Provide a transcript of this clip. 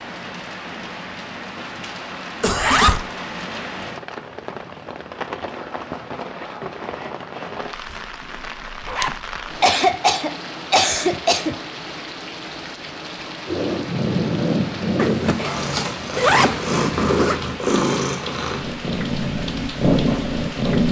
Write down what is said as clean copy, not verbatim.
(no speech)